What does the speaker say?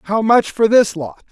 How much for this lot?